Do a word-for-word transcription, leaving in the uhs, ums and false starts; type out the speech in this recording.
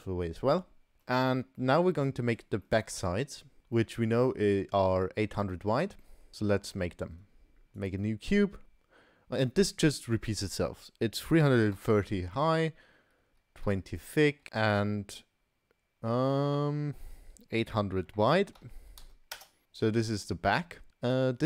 away as well. And now we're going to make the back sides, which we know are eight hundred wide. So let's make them. Make a new cube. And this just repeats itself. It's three hundred thirty high, twenty thick, and um, eight hundred wide. So this is the back. Uh, this